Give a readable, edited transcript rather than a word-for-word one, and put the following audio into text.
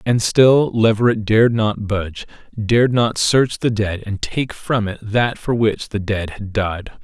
And still Leverett dared not budge, dared not search the dead and take from it that for which the dead had died.